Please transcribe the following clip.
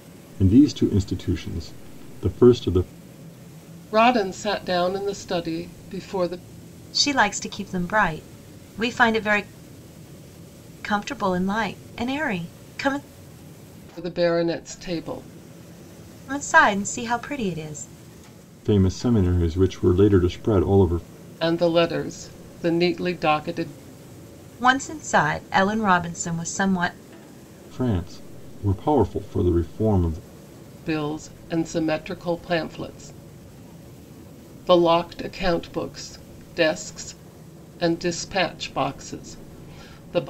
In these two institutions, the first of the... Rawdon sat down in the study before the... She likes to keep them bright. We find it very comfortable and light and airy. Come in... The baronet's table. Come inside and see how pretty it is. Famous seminaries which were later to spread all over... And the letters, the neatly docketed... Once inside, Ellen Robinson was somewhat... France were powerful for the reform of... Bills and symmetrical pamphlets. The locked account books, desks, and dispatch boxes. The